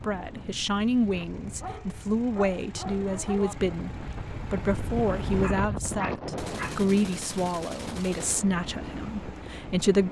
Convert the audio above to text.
spread his shining wings and flew away to do as he was bidden. But before he was out of sight, a greedy swallow made a snatch at him. Into the